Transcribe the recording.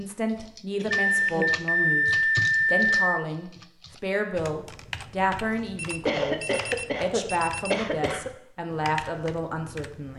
instant neither man spoke nor moved. Then Carling, spare-built, dapper in evening clothes, edged back from the desk and laughed a little uncertainly.